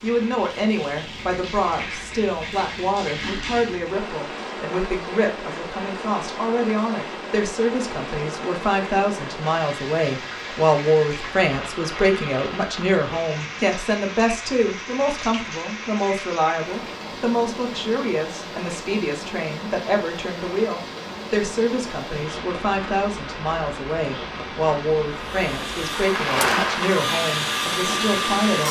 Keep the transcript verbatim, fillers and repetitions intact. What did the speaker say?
You would know it anywhere by the broad, still, black water with hardly a ripple, and with the grip of the coming frost already on it. Their service companies were five thousand miles away, while war with France was breaking out much nearer home. Yes, and the best too, the most comfortable, the most reliable, the most luxurious, and the speediest train that ever turned the wheel. Their service companies were five thousand miles away, while war with France was breaking out much nearer home, and was still quiet.